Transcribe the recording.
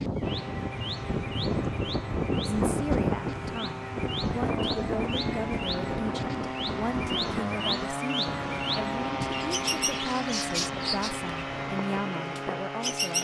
In Syria, time. 1 to the Roman governor of Egypt, 1 to the king of Abyssinia, and 1 to each of the provinces of Bassan and Yaman that were also